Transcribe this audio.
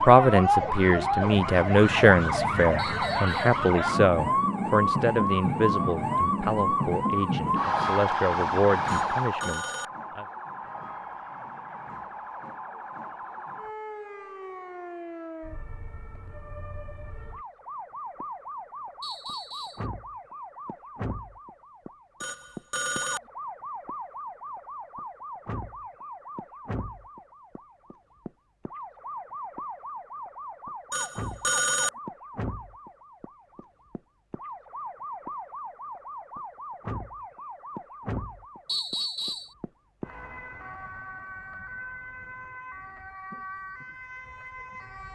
Providence appears to me to have no share in this affair, and happily so, for instead of the invisible, impalpable agent of celestial rewards and punishments,